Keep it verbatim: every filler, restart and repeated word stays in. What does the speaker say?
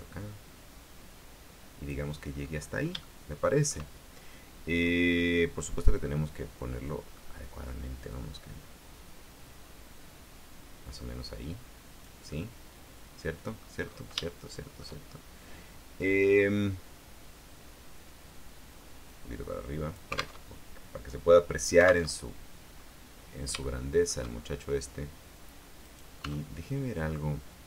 acá. Y digamos que llegue hasta ahí, me parece. Eh, por supuesto que tenemos que ponerlo adecuadamente, vamos que más o menos ahí, ¿sí? ¿Cierto? ¿Cierto? ¿Cierto? ¿Cierto? ¿Cierto? Eh, un poquito para arriba, para, para que se pueda apreciar en su, en su grandeza el muchacho este. Y déjenme ver algo.